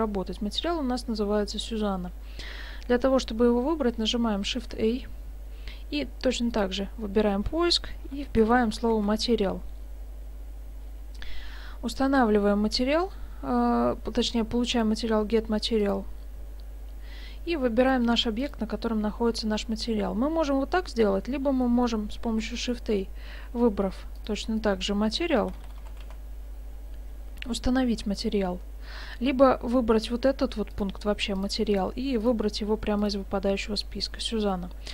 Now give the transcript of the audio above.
работать. Материал у нас называется Сюзанна. Для того, чтобы его выбрать, нажимаем Shift-A и точно так же выбираем поиск и вбиваем слово «материал». Устанавливаем материал, точнее получаем материал Get Material и выбираем наш объект, на котором находится наш материал. Мы можем вот так сделать, либо мы можем с помощью Shift-A, выбрав точно так же материал, установить материал. Либо выбрать вот этот вот пункт, вообще материал, и выбрать его прямо из выпадающего списка Сюзанна.